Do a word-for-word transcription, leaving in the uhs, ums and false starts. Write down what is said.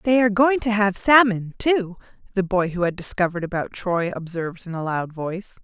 They are going to have salmon, too, the boy who had discovered about Troy observed in a loud voice.